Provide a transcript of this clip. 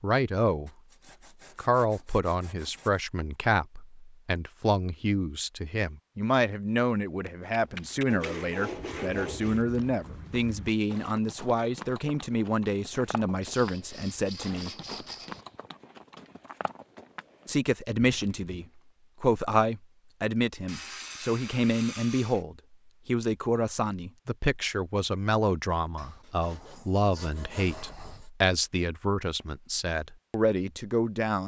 "Right-o." Carl put on his freshman cap and flung Hughes to him. "You might have known it would have happened sooner or later. Better sooner than never." "Things being on this wise, there came to me one day certain of my servants, and said to me, 'Seeketh admission to thee.' Quoth I, 'Admit him.' So he came in, and behold, he was a Khorasani." The picture was a melodrama of love and hate, as the advertisement said. "Ready to go down